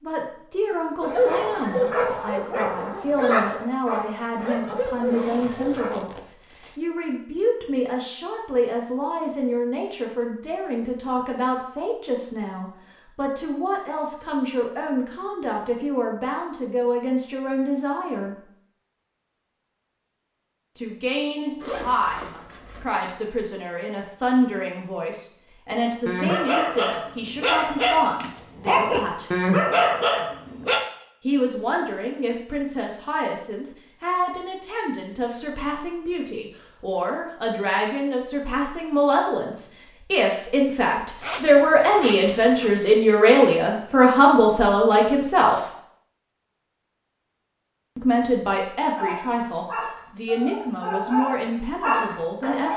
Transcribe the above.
"But, dear Uncle Sam," I cried, feeling that now I had him upon his own tenterhooks, "you rebuked me as sharply as lies in your nature for daring to talk about fate just now; but to what else comes your own conduct if you are bound to go against your own desire?" "To gain time!" cried the prisoner in a thundering voice, and at the same instant he shook off his bonds. They were cut. He was wondering if Princess Hyacinth had an attendant of surpassing beauty, or a dragon of surpassing malevolence; if, in fact, there were any adventures in Euralia for a humble fellow like himself. Augmented by every trifle, the enigma was more impenetrable than ever.